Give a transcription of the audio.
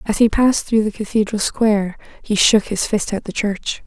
As he passed through the cathedral square, he shook his fist at the church.